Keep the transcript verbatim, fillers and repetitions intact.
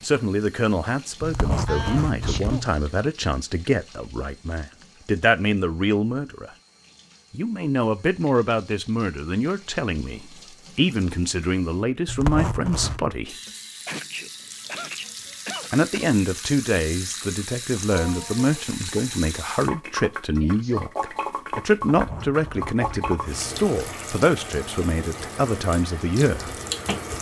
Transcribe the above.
Certainly the Colonel had spoken as though he might at one time have had a chance to get the right man. Did that mean the real murderer? You may know a bit more about this murder than you're telling me, even considering the latest from my friend Spotty. And at the end of two days, the detective learned that the merchant was going to make a hurried trip to New York. A trip not directly connected with his store, for those trips were made at other times of the year.